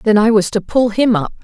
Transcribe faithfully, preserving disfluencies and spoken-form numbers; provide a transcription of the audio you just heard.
Then I was to pull him up.